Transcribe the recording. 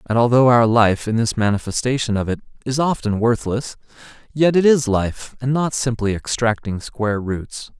And although our life in this manifestation of it is often worthless, yet it is life and not simply extracting square roots.